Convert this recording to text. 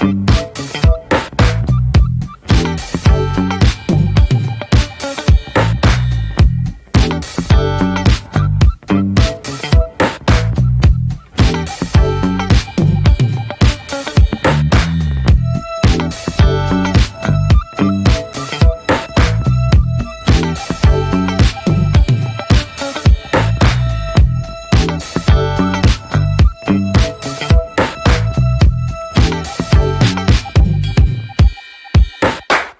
(no speech)